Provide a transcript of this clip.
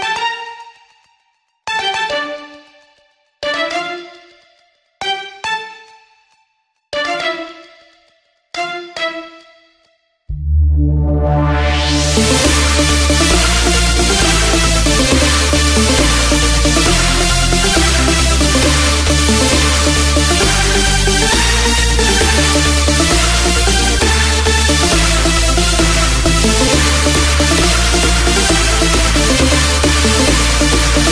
(no speech)